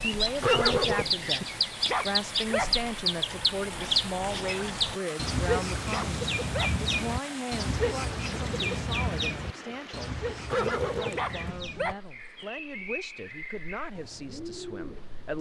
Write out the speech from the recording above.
He lay upon his afterdeck, grasping the stanchion that supported the small raised bridge round the column. His clawing hands clutched something solid and substantial, not quite bar of metal. Lanyard wished it. He could not have ceased to swim.